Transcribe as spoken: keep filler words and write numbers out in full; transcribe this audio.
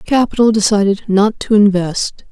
Capital decided not to invest.